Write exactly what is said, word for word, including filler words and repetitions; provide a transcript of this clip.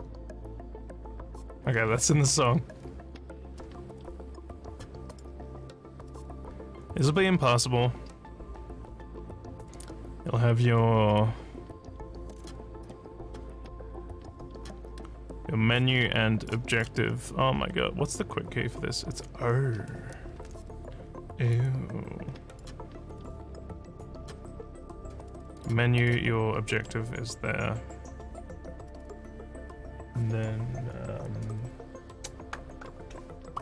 Okay, that's in the song. This will be impossible. You'll have your... your menu and objective. Oh my god, what's the quick key for this? It's O. Ew. Menu, your objective is there. And then, um...